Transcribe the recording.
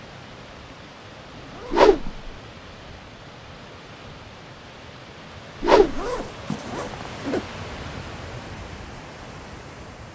(no speech)